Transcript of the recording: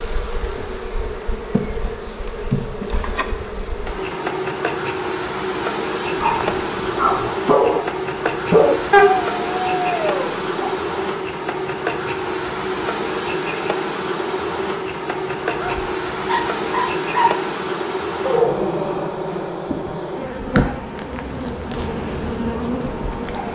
(no speech)